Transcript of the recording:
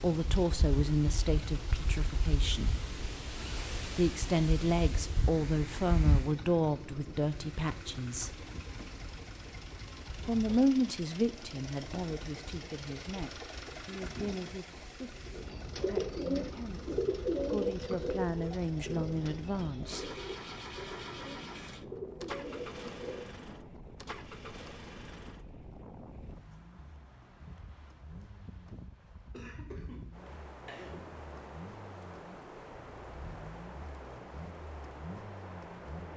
All the torso was in a state of putrefaction. The extended legs, although firmer, were daubed with dirty patches. From the moment his victim had buried his teeth in his neck, he had been at his wits' end, acting mechanically, according to a plan arranged long in advance.